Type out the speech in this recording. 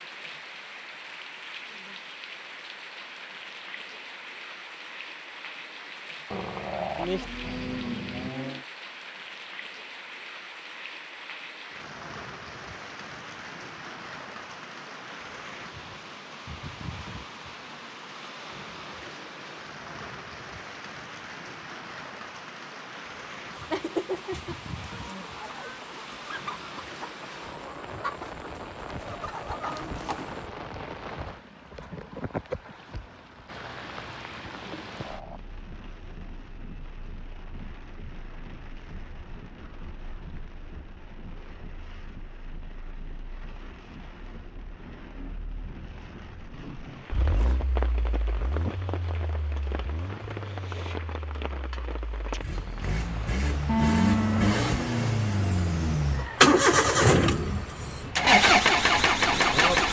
Nicht.